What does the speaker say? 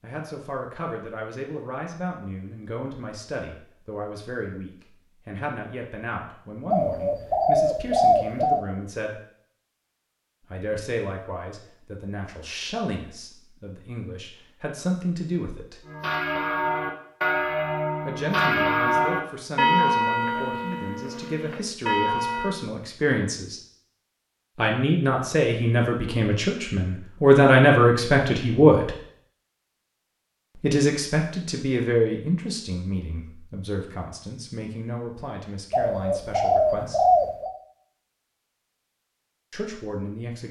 I had so far recovered that I was able to rise about noon and go into my study, though I was very weak, and had not yet been out, when one morning Mrs. Pearson came into the room and said, "I dare say, likewise, that the natural shelliness of the English had something to do with it. A gentleman who has lived for some years among the poor heathens is to give a history of his personal experiences. I need not say he never became a churchman, or that I never expected he would." "It is expected to be a very interesting meeting," observed Constance, making no reply to Miss Caroline's special request. Churchwarden in the execution